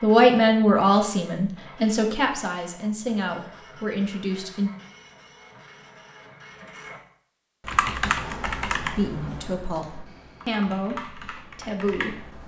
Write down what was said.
The white men were all seamen, and so capsize and sing out were introduced beaten to a pulp. Tambo, taboo,